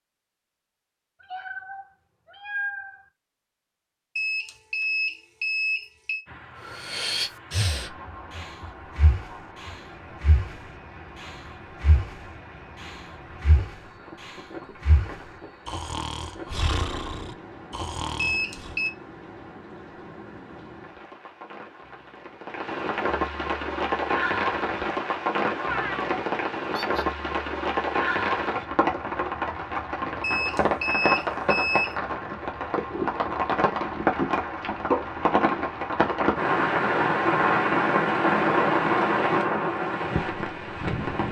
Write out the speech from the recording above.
(no speech)